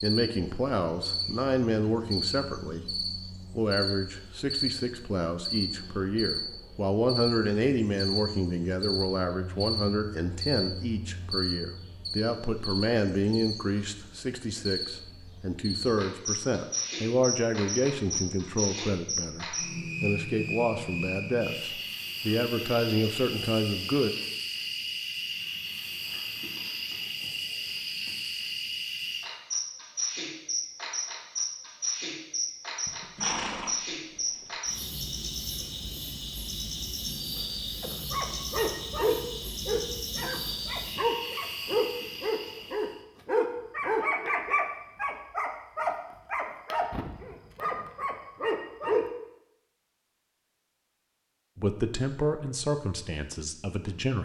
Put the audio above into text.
In making plows, 9 men working separately will average 66 plows each per year, while 180 men working together will average 110 each per year, the output per man being increased 66 2/3%. A large aggregation can control credit better and escape loss from bad debts. The advertising of certain kinds of goods with the temper and circumstances of a degenerate.